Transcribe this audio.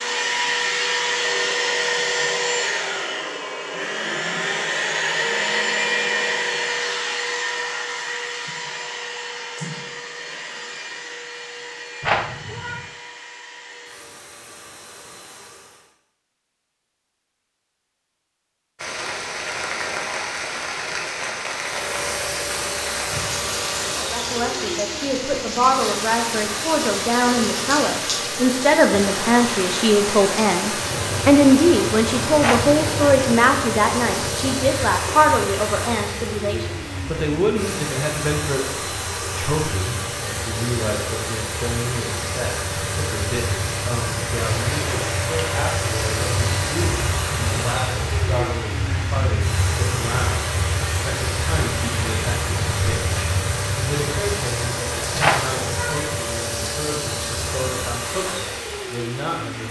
That she had put the bottle of raspberry cordial down in the cellar, instead of in the pantry as she had told Anne. And indeed, when she told the whole story to Matthew that night, she did laugh heartily over Anne's stipulation. But they wouldn't if it hadn't been for Toby, who realized what he had done and said, took her bit down so afterward that he grew and laughed startled and funny and loud. At the time, people attacking the stage. It occurred to him that the time I was coaching and the servants were closed on cooking would not have been